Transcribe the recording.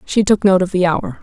She took note of the hour.